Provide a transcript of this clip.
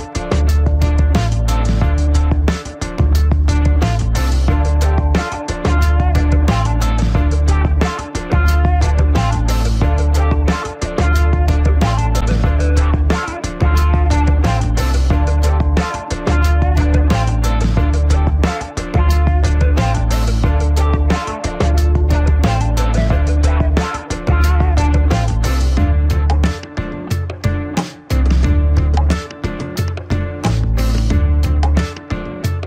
(no speech)